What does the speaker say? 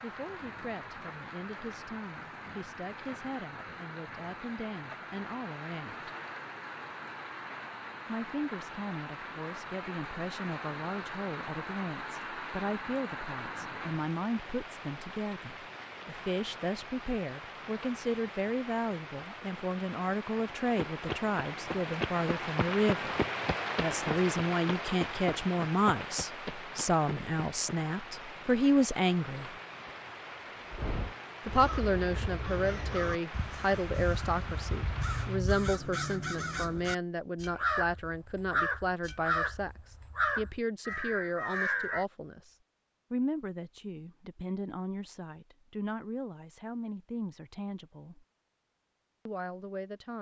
Before he crept from the end of his tunnel, he stuck his head out and looked up and down and all around. My fingers cannot, of course, get the impression of a large hole at a glance, but I feel the parts, and my mind puts them together. The fish thus prepared were considered very valuable and formed an article of trade with the tribes living farther from the river. "That's the reason why you can't catch more Mice," Solomon Owl snapped, for he was angry. The popular notion of hereditary titled aristocracy resembles her sentiment for a man that would not flatter and could not be flattered by her sex. He appeared superior almost to awfulness. Remember that you, dependent on your sight, do not realize how many things are tangible. He whiled away the time.